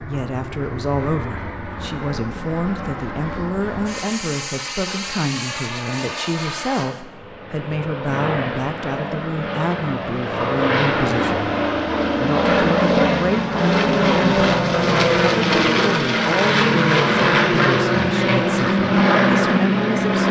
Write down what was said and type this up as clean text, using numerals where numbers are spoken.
Yet after it was all over, she was informed that the Emperor and Empress had spoken kindly to her, and that she herself had made her bow and backed out of the room admirably for her new position. It occupied a great room in the Emperor, covered with gold all the years of the embarrassment she had suffered. This memories of